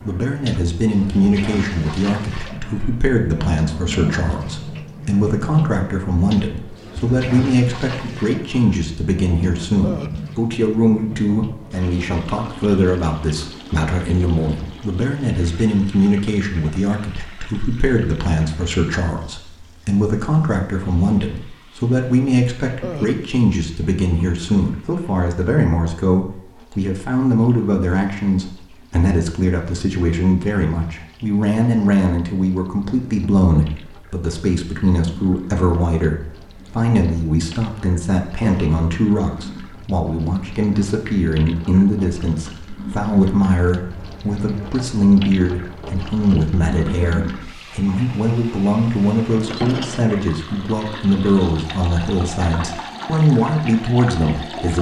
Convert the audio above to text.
The Baronet has been in communication with the architect who prepared the plans for Sir Charles, and with a contractor from London, so that we may expect great changes to begin here soon. Go to your room, too, and we shall talk further about this matter in the morning. The Baronet has been in communication with the architect who prepared the plans for Sir Charles, and with a contractor from London, so that we may expect great changes to begin here soon. So far as the Barrymores go, we have found the motive of their actions, and that has cleared up the situation very much. We ran and ran until we were completely blown, but the space between us grew ever wider. Finally, we stopped and sat panting on 2 rocks, while we watched him disappear in the distance, foul with mire, with a bristling beard, and hung with matted hair. It might well have belonged to one of those old savages who dwelt in the burrows on the hillsides, running wildly towards them,